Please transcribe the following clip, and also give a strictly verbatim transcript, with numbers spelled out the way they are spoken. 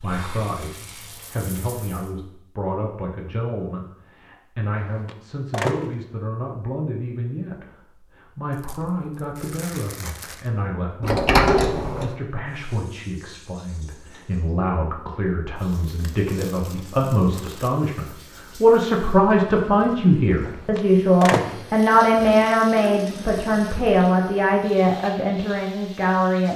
I cried. Heaven help me, I was brought up like a gentleman, and I have sensibilities that are not blunted even yet. My pride got the better of me, and I left my father. Mister Bashwood, she explained, in loud, clear tones indicative of the utmost astonishment. What a surprise to find you here. As usual, and not a man or maid but turned pale at the idea of entering his gallery at